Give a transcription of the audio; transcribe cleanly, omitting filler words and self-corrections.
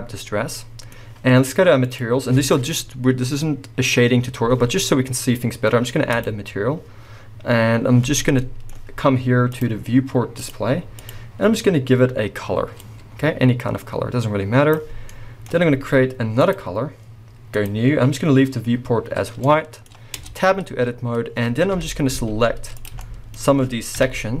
distress. And let's go to our materials, and this isn't a shading tutorial, but just so we can see things better, I'm just going to add a material, and I'm just going to come here to the viewport display, and I'm just going to give it a color, okay, any kind of color, it doesn't really matter. Then I'm going to create another color, go new, I'm just going to leave the viewport as white, tab into edit mode, and then I'm just going to select some of these sections